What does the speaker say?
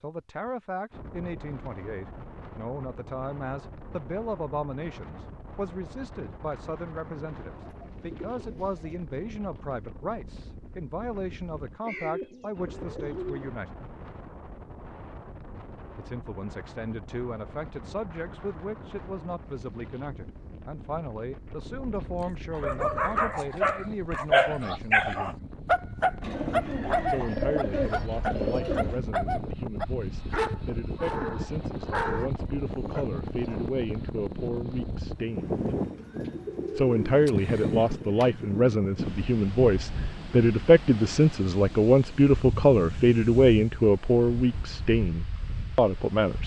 till the Tariff Act in 1828, known at the time as the Bill of Abominations, was resisted by Southern representatives because it was the invasion of private rights in violation of the compact by which the states were united. Its influence extended to and affected subjects with which it was not visibly connected, and finally assumed a form surely not contemplated in the original formation of the Union. So entirely had it lost the light and resonance of the human voice that it affected the senses like a once beautiful color faded away into a poor, weak stain. So entirely had it lost the life and resonance of the human voice that it affected the senses like a once beautiful color faded away into a poor, weak stain. What matters.